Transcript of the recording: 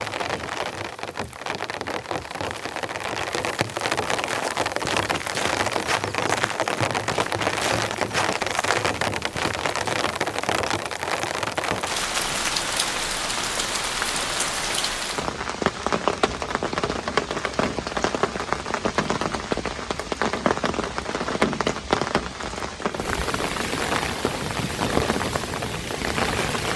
(no speech)